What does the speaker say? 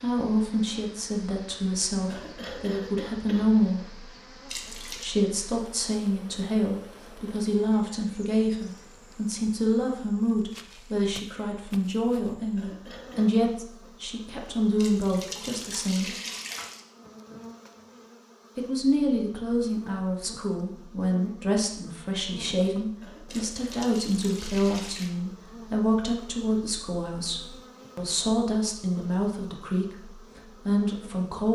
How often she had said that to herself, that it would happen no more. She had stopped saying it to Hale because he laughed and forgave her and seemed to love her mood, whether she cried from joy or anger, and yet she kept on doing both just the same. It was nearly the closing hour of school when, dressed and freshly shaven, he stepped out into the pale afternoon and walked up toward the schoolhouse. There was sawdust in the mouth of the creek, and from cold